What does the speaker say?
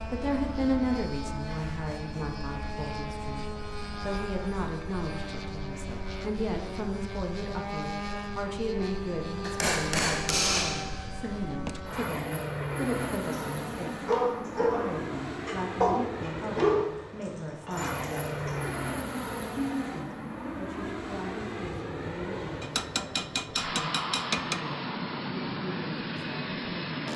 But there had been another reason why Harry had not gone to Bolton Street, though he had not acknowledged it to himself. And yet, from his boyhood upward, Archie had made good his footing as a Selina, together, little perfectly fit, like a youth and heart, made her a fine together.